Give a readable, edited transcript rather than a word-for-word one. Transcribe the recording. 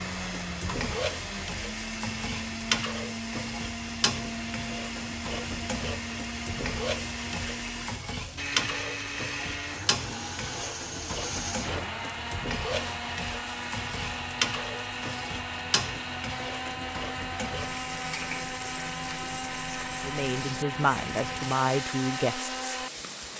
Remained in his mind as to my two guests.